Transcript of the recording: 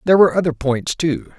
There were other points, too.